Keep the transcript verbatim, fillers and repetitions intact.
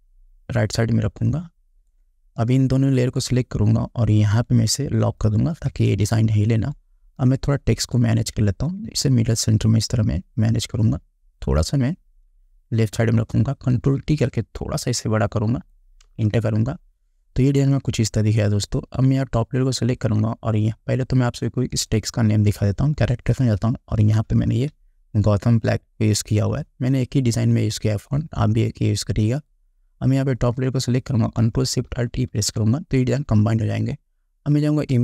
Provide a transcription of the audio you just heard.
Right side में रखूँगा। अभी इन दोनों लेयर को सिलेक्ट करूँगा और यहाँ पे मैं इसे लॉक कर दूँगा ताकि ये डिज़ाइन हिले ना। अब मैं थोड़ा टेक्स्ट को मैनेज कर लेता हूँ, इसे मिडल सेंटर में इस तरह मैं मैनेज करूँगा। थोड़ा सा मैं लेफ्ट साइड में रखूँगा, कंट्रोल टी करके थोड़ा सा इसे बड़ा करूँगा, इंटर करूँगा, तो ये डिज़ाइन में कुछ इस तरह दिखेगा दोस्तों। अब मैं यहाँ टॉप लेयर को सिलेक्ट करूँगा और यहाँ पहले तो मैं आप सभी को इस टेक्स्ट का नेम दिखा देता हूँ। कैरेक्टर्स में जाता हूँ और यहाँ पे मैंने ये गौतम ब्लैक पे यूज़ किया हुआ है, मैंने एक ही डिज़ाइन में यूज़ किया है फॉन्ट, आप भी एक ही यूज़ करिएगा। अब मैं यहाँ पे टॉप लेयर को सिलेक्ट करूँगा, कंट्रोल शिफ्ट अल्ट ई प्रेस करूँगा तो ये डिज़ाइन कंबाइंड हो जाएंगे। अब मैं जाऊँगा